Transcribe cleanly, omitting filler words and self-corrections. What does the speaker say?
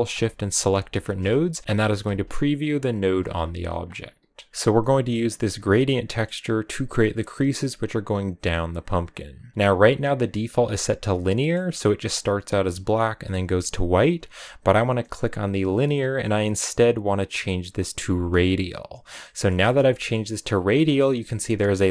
shift and select different nodes, and that is going to preview the node on the object. So we're going to use this gradient texture to create the creases which are going down the pumpkin. Now right now the default is set to linear, so it just starts out as black and then goes to white, but I want to click on the linear and I instead want to change this to radial. So now that I've changed this to radial, you can see there is a